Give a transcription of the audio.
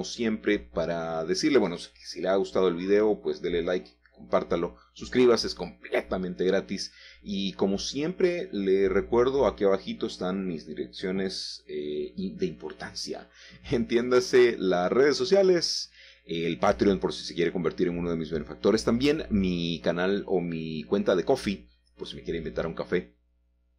siempre para decirle, bueno, si le ha gustado el video, pues dele like, compártalo, suscríbase, es completamente gratis. Y como siempre le recuerdo, aquí abajito están mis direcciones de importancia. Entiéndase las redes sociales, el Patreon por si se quiere convertir en uno de mis benefactores, también mi canal o mi cuenta de Ko-fi, por si me quiere invitar a un café.